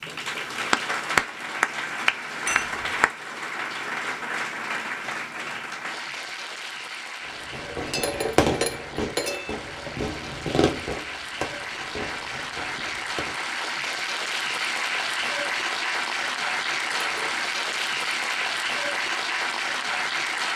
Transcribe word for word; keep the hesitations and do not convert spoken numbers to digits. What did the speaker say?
(no speech)